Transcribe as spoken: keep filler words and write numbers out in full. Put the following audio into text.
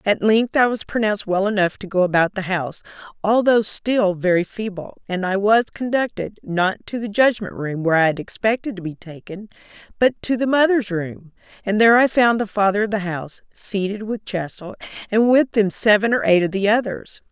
At length I was pronounced well enough to go about the house, although still very feeble, and I was conducted, not to the judgment room where I had expected to be taken, but to the mother's room. And there I found the father of the house, seated with Chestle, and with them seven or eight of the others.